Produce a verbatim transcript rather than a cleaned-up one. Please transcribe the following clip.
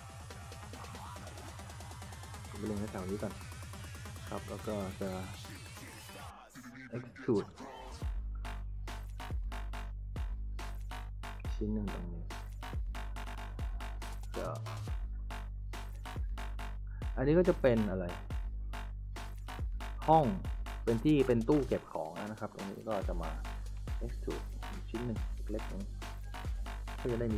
ไปลงแถวนี้ก่อนครับแล้วก็จะ extrude ชิ้นหนึ่งตรงนี้จะอันนี้ก็จะเป็นอะไรห้องเป็นที่เป็นตู้เก็บของนะครับตรงนี้ก็จะมา extrude ชิ้นหนึ่งเล็กๆก็จะได้มี